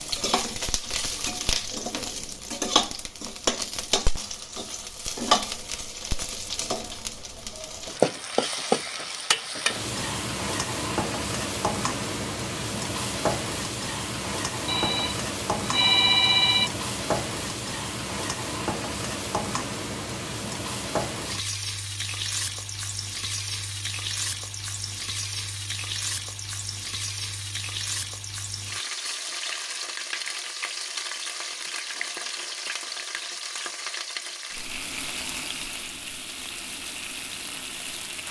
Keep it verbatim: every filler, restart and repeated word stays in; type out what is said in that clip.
(no speech)